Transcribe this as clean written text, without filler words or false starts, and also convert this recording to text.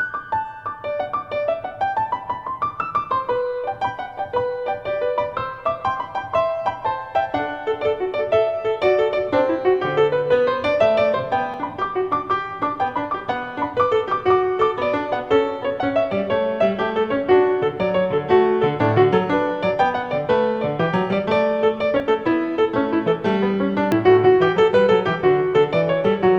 (no speech)